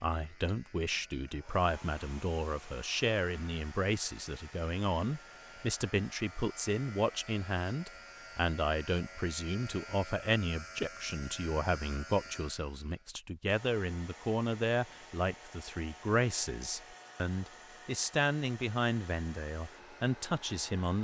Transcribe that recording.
I don't wish to deprive Madame Dor of her share in the embraces that are going on," Mr. Bintrey puts in, watch in hand, "and I don't presume to offer any objection to your having got yourselves mixed together in the corner there, like the Three Graces," and is standing behind Vendale, and touches him on